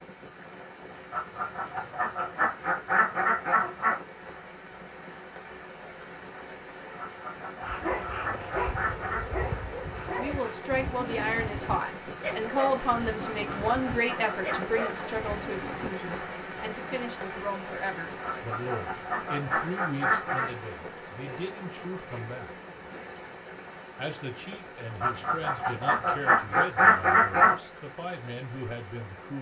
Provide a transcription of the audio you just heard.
We will strike while the iron is hot, and call upon them to make one great effort to bring the struggle to a conclusion, and to finish with Rome forever. But Lord, in 3 weeks and a day, they did in truth come back. As the chief and his friends did not care to wed them on the ropes, the 5 men who had been the